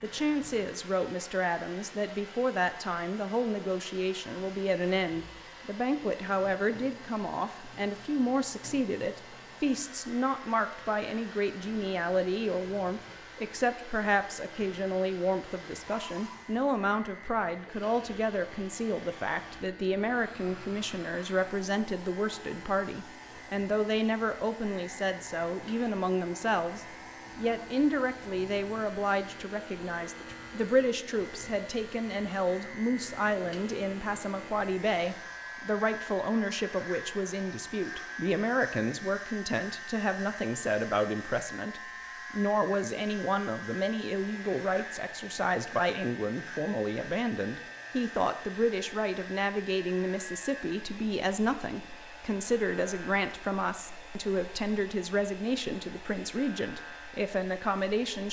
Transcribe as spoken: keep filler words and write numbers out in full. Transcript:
"The chance is," wrote Mister Adams, "that before that time the whole negotiation will be at an end." The banquet, however, did come off, and a few more succeeded it, feasts not marked by any great geniality or warmth, except perhaps occasionally warmth of discussion. No amount of pride could altogether conceal the fact that the American commissioners represented the worsted party, and though they never openly said so, even among themselves, yet indirectly they were obliged to recognize the truth. The British troops had taken and held Moose Island in Passamaquoddy Bay, the rightful ownership of which was in dispute. The Americans were content to have nothing said about impressment, nor was any one of the many illegal rights exercised by England formally abandoned. He thought the British right of navigating the Mississippi to be as nothing, considered as a grant from us, to have tendered his resignation to the Prince Regent, if an accommodation